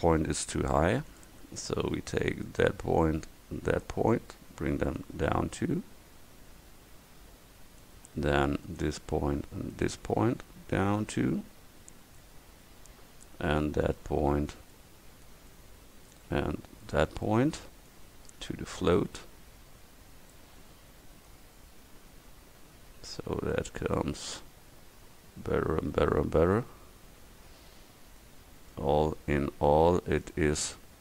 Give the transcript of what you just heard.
point is too high. So we take that point, bring them down to, then this point and this point down to, and that point and that point to the float. So that comes better and better and better. All in all, it is